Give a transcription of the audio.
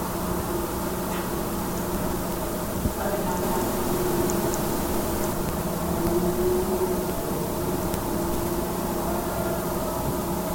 (no speech)